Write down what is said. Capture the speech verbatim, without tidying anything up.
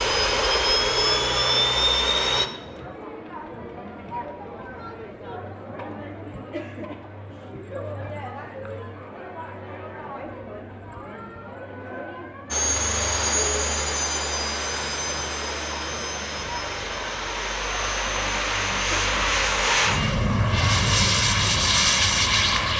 (no speech)